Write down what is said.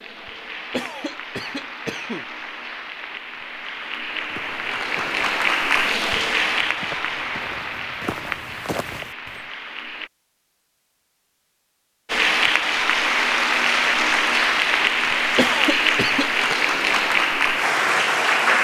(no speech)